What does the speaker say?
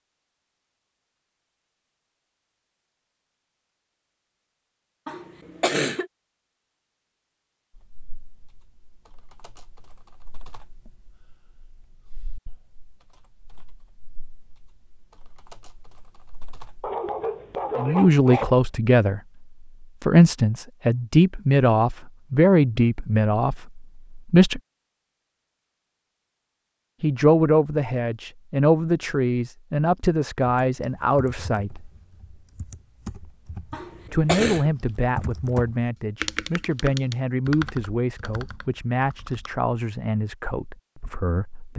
Usually close together. For instance, at deep mid-off, very deep mid-off, he drove it over the hedge, and over the trees, and up to the skies, and out of sight. To enable him to bat with more advantage, Mr. Benyon had removed his waistcoat, which matched his trousers and his coat.